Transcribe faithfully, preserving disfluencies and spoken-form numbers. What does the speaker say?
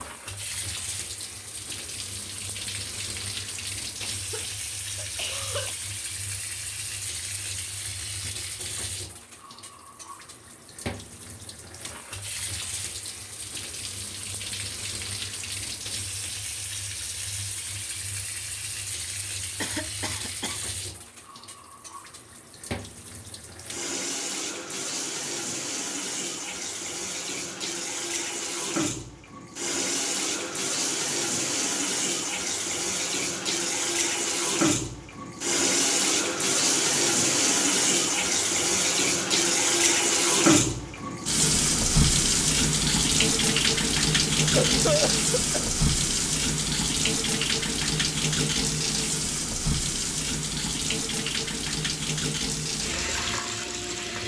(no speech)